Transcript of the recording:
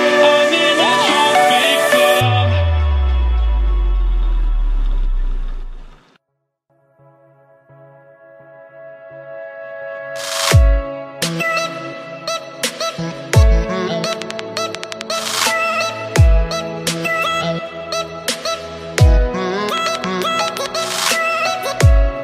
(no speech)